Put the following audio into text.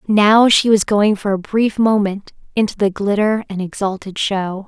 Now she was going for a brief moment into the glitter and exalted show.